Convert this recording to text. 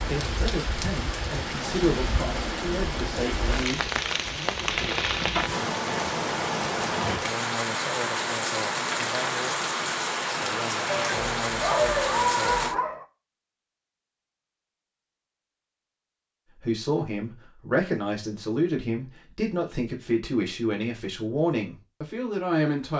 It represents a considerable cost towards the site value. Sa oras mo sa trabaho, sayang, nagkakaroon mo sa oras mo sa... Who saw him, recognized and saluted him, did not think it fit to issue any official warning. I feel that I am entitled